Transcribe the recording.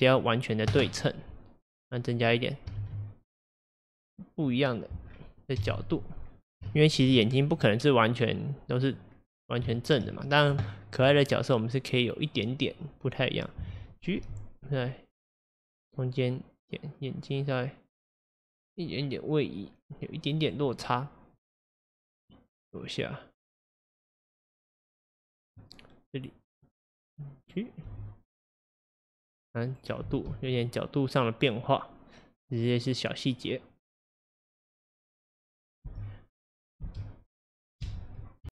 不要完全的对称，那增加一点不一样的角度，因为其实眼睛不可能是完全正的嘛。当然，可爱的角色我们是可以有一点点不太一样。对，中间眼睛稍微一点点位移，有一点点落差，左下这里，角度有点角度上的变化，这些是小细节。